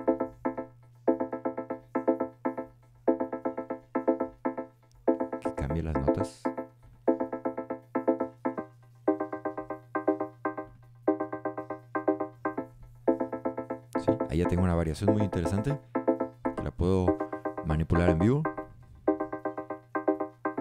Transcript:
Que cambie las notas. Sí, ahí ya tengo una variación muy interesante que la puedo manipular en vivo.